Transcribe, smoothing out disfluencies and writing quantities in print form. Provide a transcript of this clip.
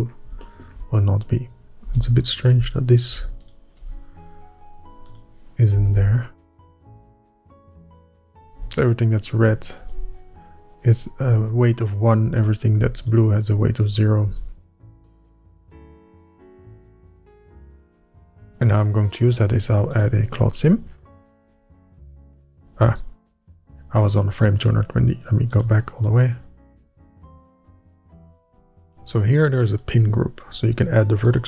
or not be. It's a bit strange that this isn't there. Everything that's red is a weight of 1, everything that's blue has a weight of 0. And how I'm going to use that is I'll add a Claude Sim. I was on frame 220, let me go back all the way. So here there's a pin group, so you can add the vertex